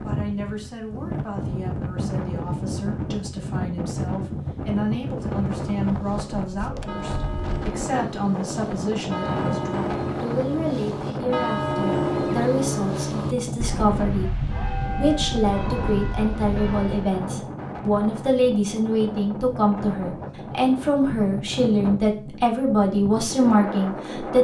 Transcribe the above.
But I never said a word about the Emperor, said the officer, justifying himself, and unable to understand Rostov's outburst, except on the supposition that he was drunk. And will relate hereafter the results of this discovery, which led to great and terrible events. One of the ladies-in-waiting to come to her, and from her she learned that everybody was remarking that